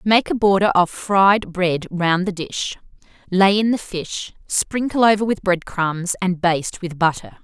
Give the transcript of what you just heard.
Make a border of fried bread round the dish. Lay in the fish, sprinkle over with breadcrumbs and baste with butter.